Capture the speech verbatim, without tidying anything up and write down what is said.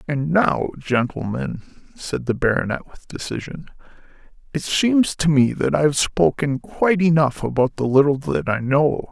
"And now, gentlemen," said the baronet with decision, "it seems to me that I have spoken quite enough about the little that I know.